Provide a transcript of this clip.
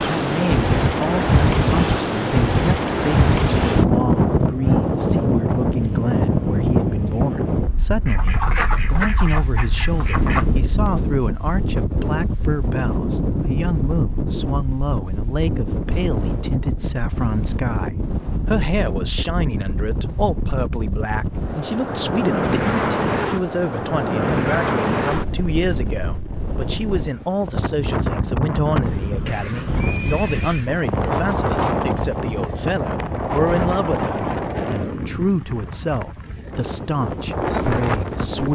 Today we are all unconsciously being kept safe to the long, green, seaward-looking glen where he had been born. Suddenly, glancing over his shoulder, he saw through an arch of black fir boughs a young moon swung low in a lake of palely tinted saffron sky. Her hair was shining under it, all purpley black, and she looked sweet enough to eat. She was over 20 and had graduated come 2 years ago. But she was in all the social things that went on in the academy, and all the unmarried professors, except the old fellow, were in love with her. True to itself, the staunch, brave, sweet